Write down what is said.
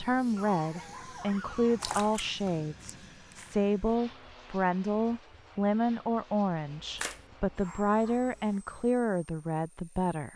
term red includes all shades, sable, brindle, lemon, or orange, but the brighter and clearer the red, the better.